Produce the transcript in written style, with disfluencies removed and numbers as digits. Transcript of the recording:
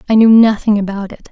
I knew nothing about it.